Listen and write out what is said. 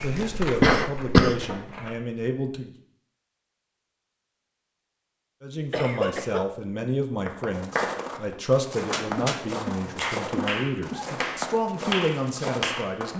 The history of publication, I am enabled to, judging from myself and many of my friends, I trust that it will not be uninteresting to my readers. Strong feeling unsatisfied is